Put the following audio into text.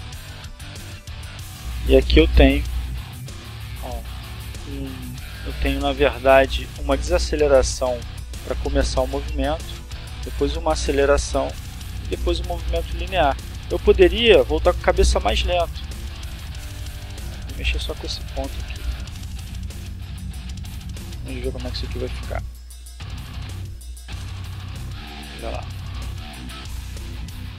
E aqui eu tenho, na verdade uma desaceleração para começar o movimento, depois uma aceleração e depois um movimento linear. Eu poderia voltar com a cabeça mais lento. Vou mexer só com esse ponto aqui. Vamos ver como é que isso aqui vai ficar. Olha lá.